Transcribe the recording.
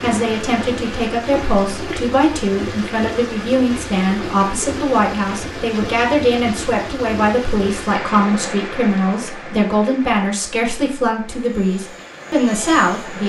as they attempted to take up their posts 2 by 2 in front of the reviewing stand opposite the White House. They were gathered in and swept away by the police like common street criminals, their golden banners scarcely flung to the breeze. In the South, the